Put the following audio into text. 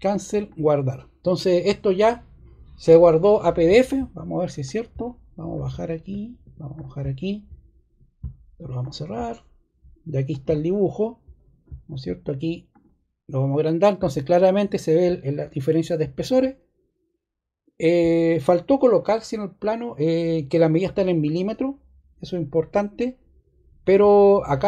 cancel, guardar. Entonces esto ya se guardó a PDF. Vamos a ver si es cierto. Vamos a bajar aquí, vamos a bajar aquí, lo vamos a cerrar. De aquí está el dibujo, ¿no es cierto? Aquí lo vamos a agrandar, entonces claramente se ve la diferencia de espesores. Faltó colocarse en el plano que las medidas están en milímetros, eso es importante, pero acá